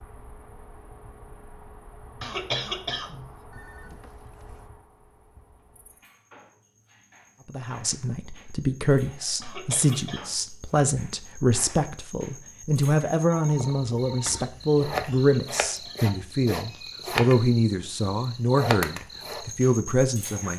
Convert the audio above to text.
The house at night, to be courteous, assiduous, pleasant, respectful, and to have ever on his muzzle a respectful grimace. And to feel, although he neither saw nor heard, to feel the presence of my